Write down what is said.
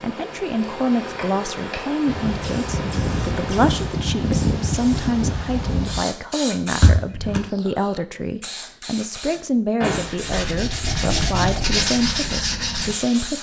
An entry in Cormac's glossary plainly indicates that the blush of the cheeks was sometimes heightened by a colouring matter obtained from the elder tree, and the sprigs and berries of the elder were applied to the same purpose.